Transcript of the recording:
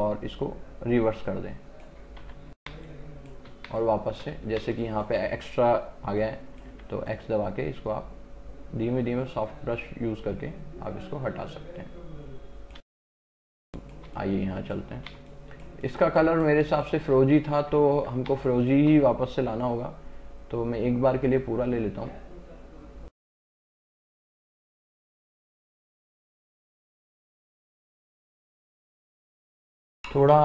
और इसको रिवर्स कर दें और वापस से जैसे कि यहाँ पे एक्स्ट्रा आ गया है तो एक्स दबा के इसको आप धीमे धीमे सॉफ्ट ब्रश यूज़ करके आप इसको हटा सकते हैं। आइए यहाँ चलते हैं। इसका कलर मेरे हिसाब से फिरोजी था तो हमको फिरोजी ही वापस से लाना होगा, तो मैं एक बार के लिए पूरा ले लेता हूँ। थोड़ा